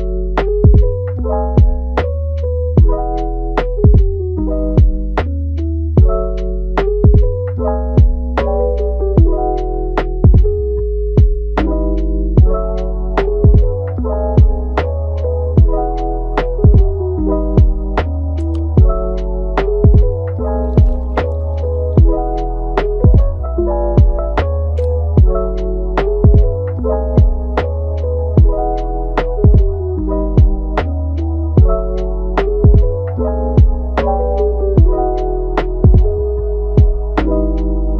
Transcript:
(no speech)